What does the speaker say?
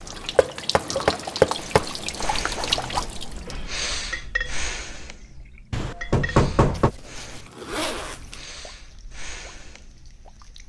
(no speech)